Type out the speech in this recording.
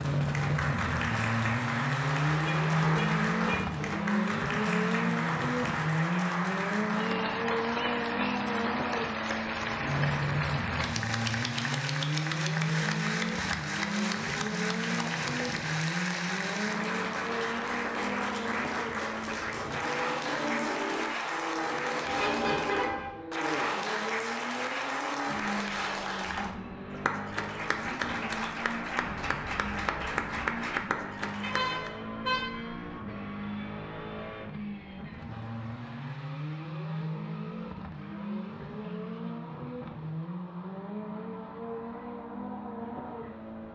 (no speech)